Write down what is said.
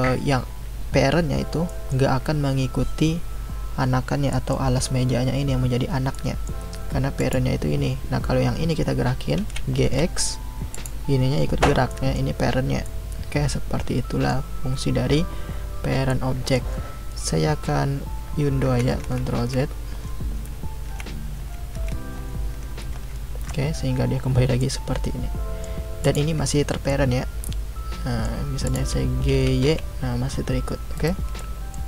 yang parentnya itu nggak akan mengikuti anakannya atau alas mejanya ini yang menjadi anaknya, karena parentnya itu ini. Nah kalau yang ini kita gerakin GX, ininya ikut geraknya, ini parentnya. Oke, seperti itulah fungsi dari parent object. Saya akan undo aja, Ctrl Z. Oke, sehingga dia kembali lagi seperti ini. Dan ini masih terparent ya. Nah, misalnya saya GY, nah masih terikut. Oke.